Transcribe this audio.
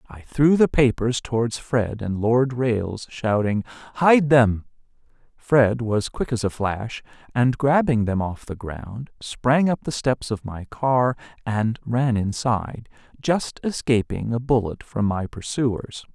I threw the papers towards Fred and Lord Railes, shouting, "Hide them!" Fred was quick as a flash, and grabbing them off the ground, sprang up the steps of my car and ran inside, just escaping a bullet from my pursuers.